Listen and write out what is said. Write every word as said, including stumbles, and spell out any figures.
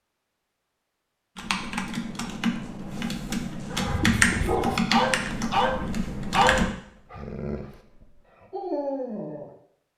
(no speech)